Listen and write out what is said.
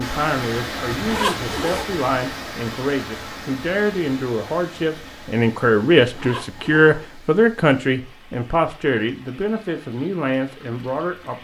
pioneers are usually the self-reliant and courageous who dare to endure hardships and incur risk to secure for their country and posterity the benefits of new lands and broader opportunities.